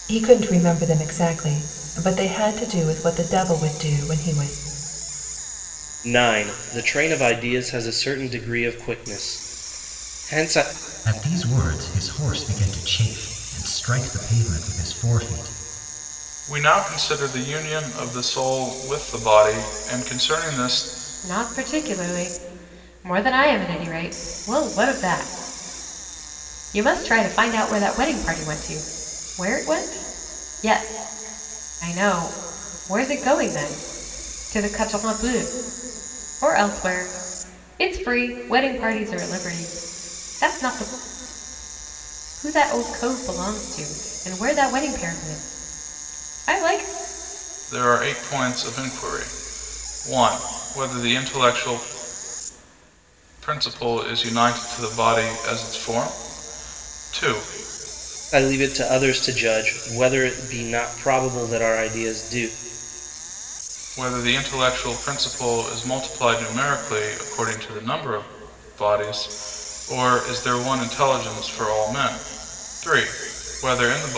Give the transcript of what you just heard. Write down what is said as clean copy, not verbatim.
He couldn't remember them exactly, but they had to do with what the devil would do when he would. 9. The train of ideas has a certain degree of quickness. Hence At these words, his horse began to chafe and strike the pavement with his forefeet. We now consider the union of the soul with the body, and concerning this... Not particularly. More than I am, at any rate. Well, what of that? You must try to find out where that wedding party went to. Where it went? Yes. I know. Where's it going, then? To the Quatre Bleu. Or elsewhere. It's free. Wedding parties are at liberty. That's not the... Who that old cove belongs to, and where that wedding pair lives. I like... There are 8 points of inquiry. 1. Whether the intellectual principle is united to the body as its form. 2. I leave it to others to judge whether it be not probable that our ideas do. Whether the intellectual principle is multiplied numerically according to the number of bodies, or is there one intelligence for all men? 3. Whether in the